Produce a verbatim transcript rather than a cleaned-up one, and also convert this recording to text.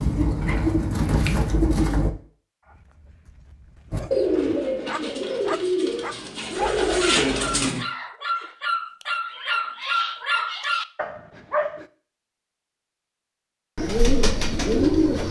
Ooh.